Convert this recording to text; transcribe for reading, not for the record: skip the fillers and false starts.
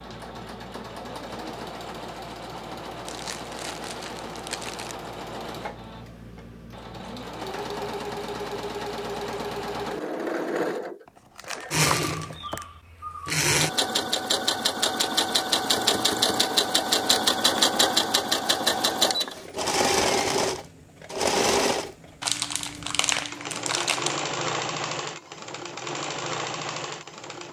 (no speech)